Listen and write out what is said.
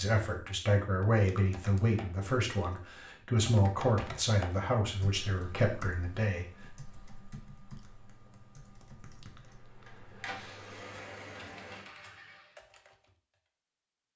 effort to stagger away beneath the weight of the first one to a small court at the side of the house in which they were kept during the day.